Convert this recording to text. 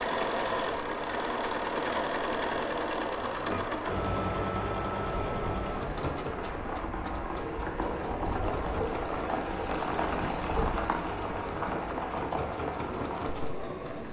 (no speech)